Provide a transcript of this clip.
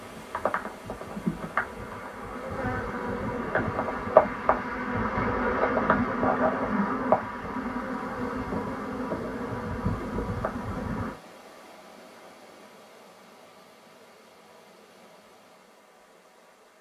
(no speech)